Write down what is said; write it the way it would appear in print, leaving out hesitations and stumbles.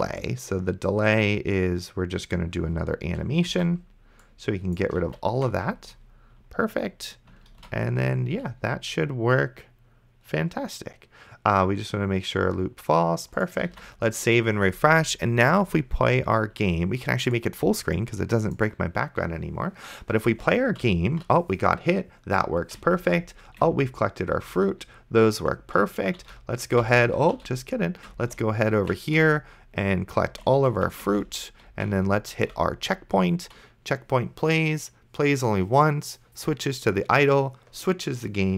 delay. So the delay is we're just going to do another animation. So we can get rid of all of that. Perfect. And then, yeah, that should work fantastic. We just want to make sure loop false. Perfect. Let's save and refresh. And now if we play our game, we can actually make it full screen because it doesn't break my background anymore. But if we play our game, oh, we got hit. That works perfect. Oh, we've collected our fruit. Those work perfect. Let's go ahead. Oh, just kidding. Let's go ahead over here and collect all of our fruit. And then let's hit our checkpoint. Checkpoint plays only once, switches to the idle, switches the game.